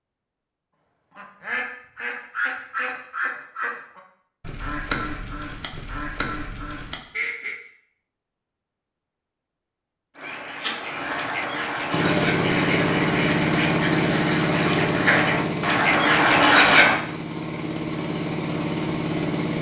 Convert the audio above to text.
(no speech)